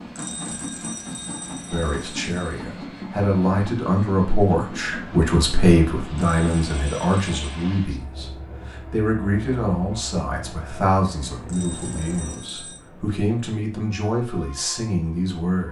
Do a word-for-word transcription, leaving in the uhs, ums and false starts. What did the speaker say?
Mary's chariot had alighted under a porch, which was paved with diamonds and had arches of rubies. They were greeted on all sides by thousands of beautiful maidens, who came to meet them joyfully, singing these words.